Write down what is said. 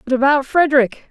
What about Frederick?